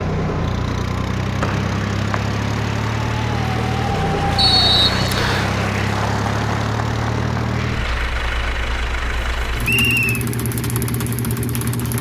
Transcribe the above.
(no speech)